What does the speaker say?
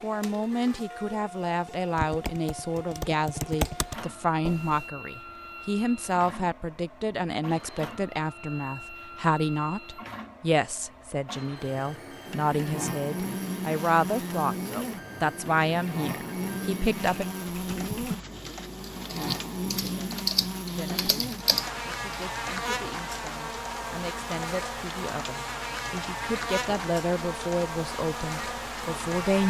For a moment he could have laughed aloud in a sort of ghastly, defiant mockery. He himself had predicted an unexpected aftermath, had he not? "Yes," said Jimmie Dale, nodding his head. "I rather thought so. That's why I'm here." He picked up a and extended it to the other. If he could get that letter before it was opened, before they